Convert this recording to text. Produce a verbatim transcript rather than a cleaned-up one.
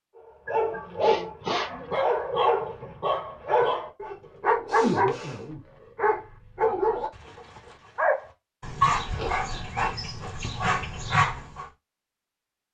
(no speech)